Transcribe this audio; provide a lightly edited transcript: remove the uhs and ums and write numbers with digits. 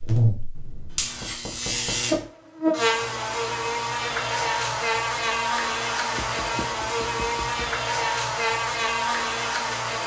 (no speech)